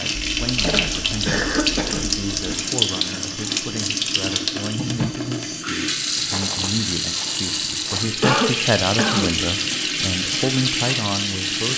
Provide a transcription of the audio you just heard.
Flame Blast became the forerunner of his putting his threat of throwing him into his sleep and immediate execution. So he thrust his head out of the window, and holding tight on with both